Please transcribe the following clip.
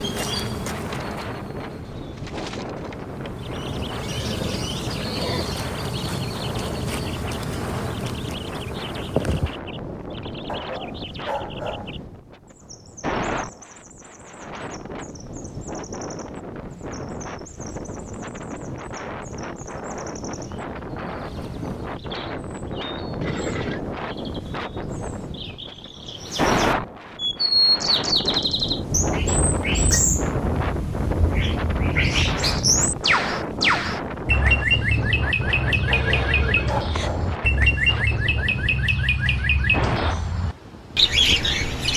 (no speech)